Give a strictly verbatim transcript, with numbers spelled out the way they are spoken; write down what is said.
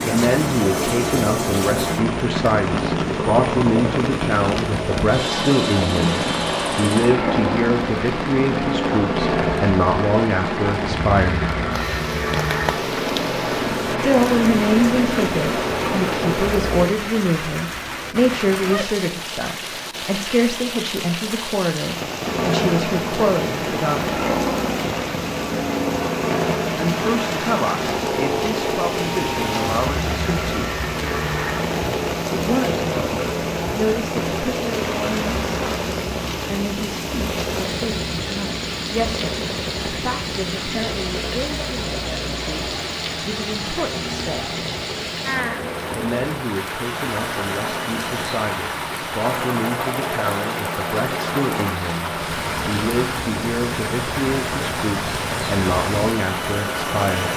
And then he was taken up and rescued for Sidus, brought him into the town with the breath still in him. He lived to hear of the victory of his troops, and not long after expired. Still, when her name had been taken, and the keeper was ordered to remove her, nature reasserted itself, and scarcely had she entered the corridor, when she was heard quarreling with the gods. And first tell us, if this proposition of ours is complete. It was, however, noticed that the prisoner was one of and that his speech was faded to tonight. Yes, sir. The fact is apparently very significant, with an important step. And then he was taken up and rescued for Sidus, brought him into the town with the breath still in him. He lived to hear of the victory of his troops, and not long after expired.